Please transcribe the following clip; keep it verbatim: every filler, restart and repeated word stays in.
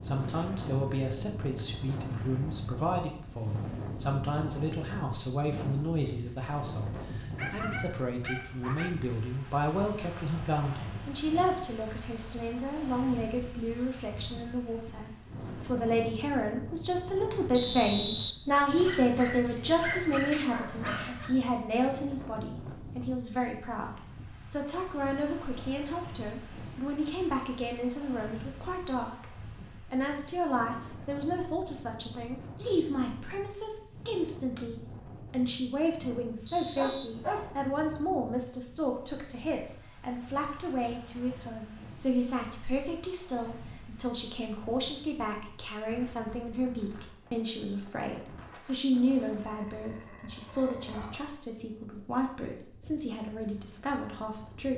Sometimes there will be a separate suite of rooms provided for them, sometimes a little house away from the noises of the household, and separated from the main building by a well-kept little garden. And she loved to look at her slender, long-legged blue reflection in the water, for the Lady Heron was just a little bit vain. Now he said that there were just as many inhabitants as he had nails in his body, and he was very proud. So Tuck ran over quickly and helped her, but when he came back again into the room it was quite dark. And as to your light, there was no thought of such a thing. Leave my premises instantly! And she waved her wings so fiercely that once more Mister Stork took to his and flapped away to his home. So he sat perfectly still until she came cautiously back carrying something in her beak. Then she was afraid, for she knew those bad birds, and she saw that she must trust her secret with Whitebird, since he had already discovered half the truth.